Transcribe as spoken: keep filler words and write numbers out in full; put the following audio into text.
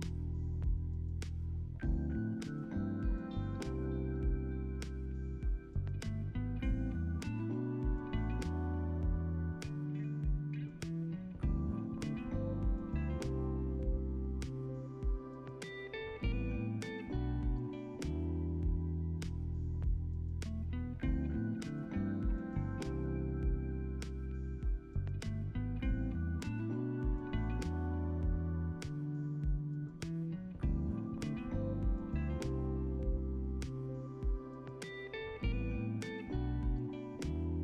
(no speech)